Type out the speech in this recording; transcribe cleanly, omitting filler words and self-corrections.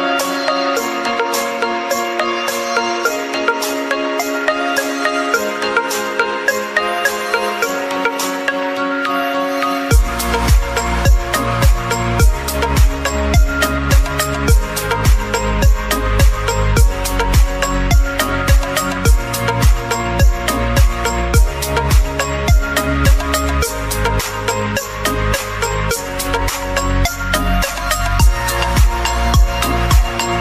(no speech)